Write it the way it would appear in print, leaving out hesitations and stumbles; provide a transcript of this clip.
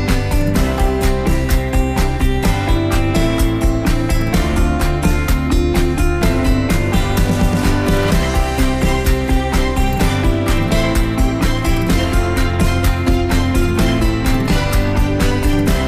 (no speech)